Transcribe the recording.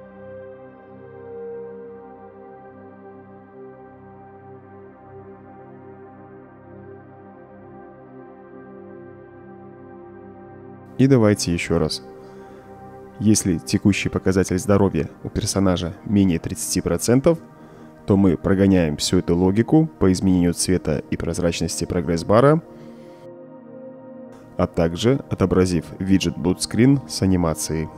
И давайте еще раз. Если текущий показатель здоровья у персонажа менее 30%, то мы прогоняем всю эту логику по изменению цвета и прозрачности прогресс-бара, а также отобразив виджет Boot Screen с анимацией.